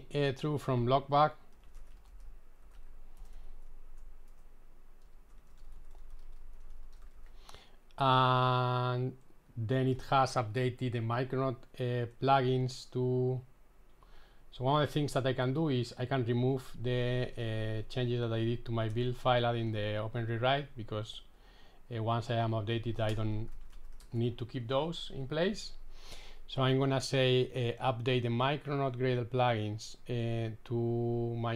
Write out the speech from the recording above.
true from logback. And then it has updated the Micronaut plugins to. So one of the things that I can do is I can remove the changes that I did to my build file adding the open rewrite, because once I am updated I don't need to keep those in place. So I'm gonna say update the Micronaut Gradle plugins to my